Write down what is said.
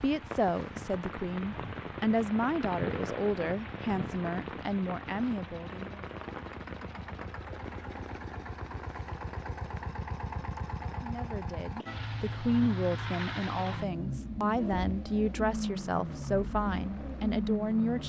"Be it so," said the queen; "and as my daughter is older, handsomer, and more amiable than yours, never did the queen rule him in all things. Why then do you dress yourself so fine, and adorn your